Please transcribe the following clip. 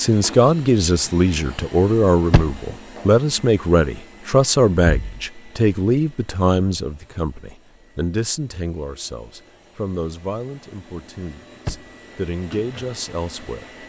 Since God gives us leisure to order our removal, let us make ready, truss our baggage, take leave betimes of the company, and disentangle ourselves from those violent importunities that engage us elsewhere,